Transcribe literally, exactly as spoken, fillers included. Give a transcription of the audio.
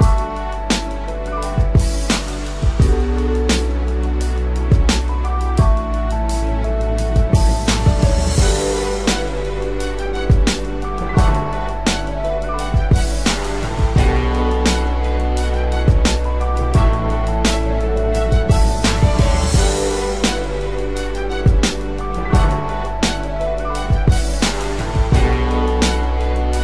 (no speech)